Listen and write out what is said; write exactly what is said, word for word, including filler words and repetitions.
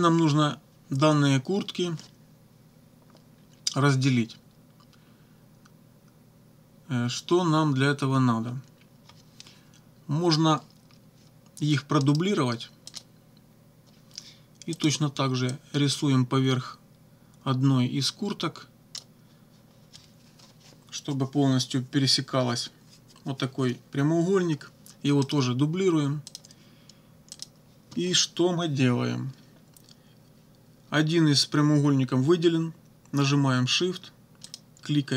Нам нужно данные куртки разделить. Что нам для этого надо? Можно их продублировать. И точно так же рисуем поверх одной из курток, чтобы полностью пересекалась. Вот такой прямоугольник. Его тоже дублируем. И что мы делаем? Один из прямоугольников выделен. Нажимаем Shift, кликаем